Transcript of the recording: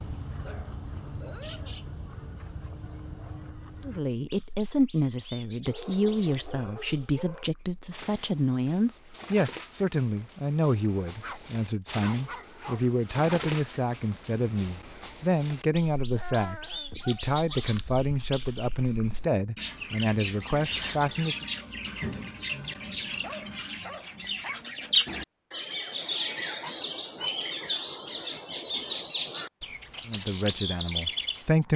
Surely it isn't necessary that you yourself should be subjected to such annoyance. Yes, certainly. I know he would, answered Simon, if he were tied up in the sack instead of me. Then, getting out of the sack, he tied the confiding shepherd up in it instead, and at his request fastened it. The wretched animal thanked him